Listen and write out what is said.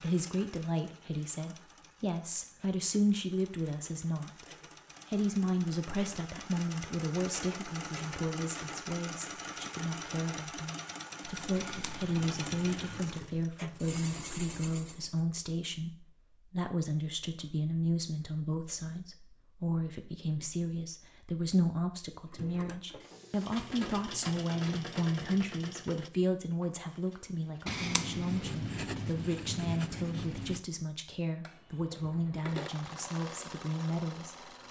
his great delight, Hetty said. Yes, I'd as soon she lived with us as not. Hetty's mind was oppressed at that moment with a worse difficulty than poor Lisbeth's ways. She could not care about them. To flirt with Hetty was a very different affair from flirting with a pretty girl of his own station. That was understood to be an amusement on both sides, or, if it became serious, there was no obstacle to marriage. I've often thought so when, in foreign countries, where the fields and woods have looked to me like a Cornish loneshow, the rich land tilled with just as much care, the woods rolling down the gentle slopes of the green meadows,